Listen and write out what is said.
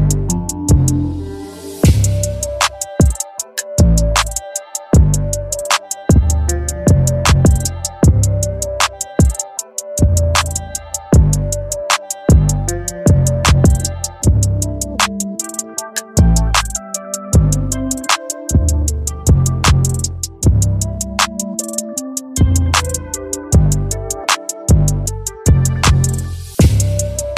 (no speech)